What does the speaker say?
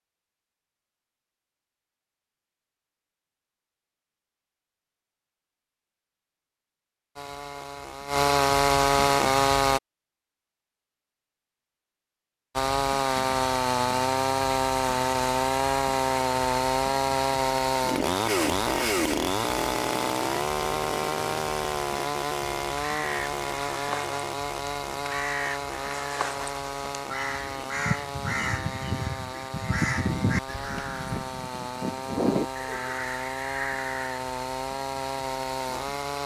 (no speech)